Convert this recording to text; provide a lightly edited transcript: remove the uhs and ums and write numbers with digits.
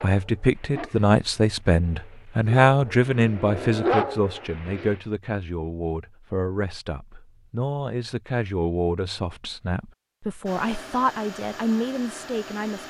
I have depicted the nights they spend, and how, driven in by physical exhaustion, they go to the casual ward for a rest-up. Nor is the casual ward a soft snap. Before, I thought I did. I made a mistake and I must